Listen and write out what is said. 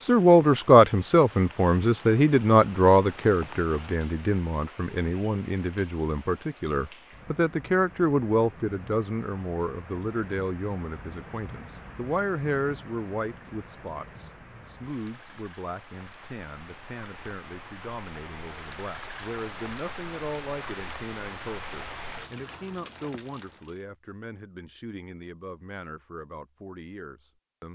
Sir Walter Scott himself informs us that he did not draw the character of Dandie Dinmont from any one individual in particular, but that the character would well fit a dozen or more of the Lidderdale yeomen of his acquaintance. The wire hairs were white with spots. Smooths were black and tan, the tan apparently predominating over the black. There has been nothing at all like it in canine culture, and it came out so wonderfully after men had been shooting in the above manner for about 40 years.